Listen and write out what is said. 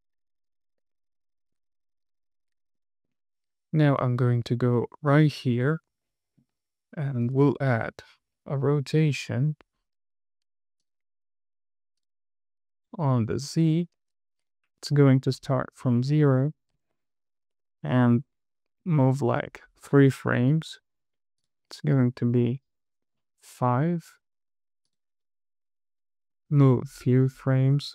Now I'm going to go right here and we'll add a rotation on the Z. It's going to start from 0 and move like 3 frames. It's going to be 5. Move few frames.